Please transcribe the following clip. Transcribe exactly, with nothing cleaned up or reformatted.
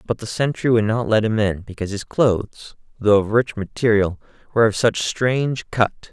But the sentry would not let him in because his clothes, though of rich material, were of such strange cut